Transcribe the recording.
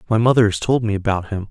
My mother has told me about him.